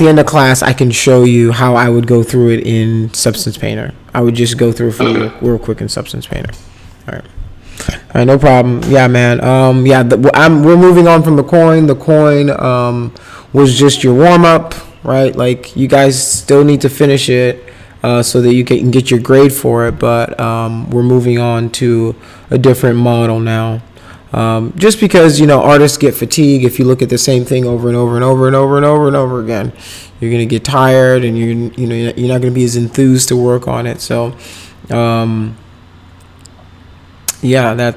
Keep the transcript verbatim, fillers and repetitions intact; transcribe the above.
the end of class, I can show you how I would go through it in Substance Painter. I would just go through for you real quick in Substance Painter. All right. All right, no problem. Yeah, man. Um, yeah, the, I'm, we're moving on from the coin. The coin um, was just your warm-up, right? Like, you guys still need to finish it uh, so that you can get your grade for it, but um, we're moving on to a different model now. Um, just because, you know, artists get fatigued. If you look at the same thing over and over and over and over and over and over again, you're going to get tired, and you're, you know, you're not going to be as enthused to work on it. So, um, yeah, that's